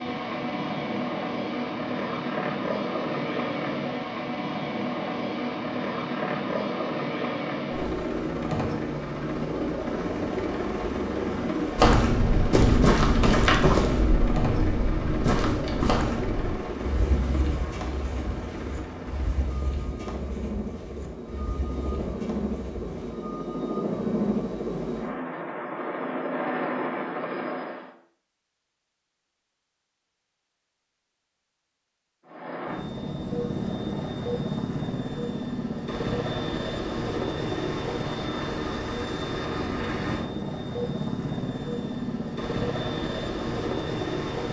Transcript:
(no speech)